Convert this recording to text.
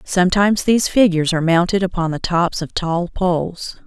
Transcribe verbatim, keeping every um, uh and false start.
Sometimes these figures are mounted upon the tops of tall poles.